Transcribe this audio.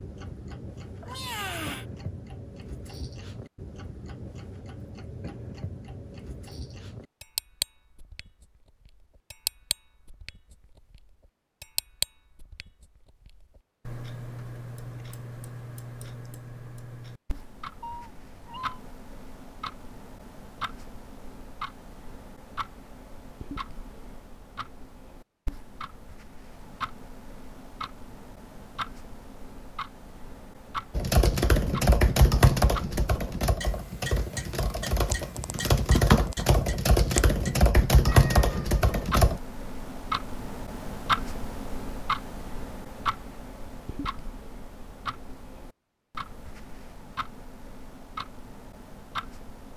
(no speech)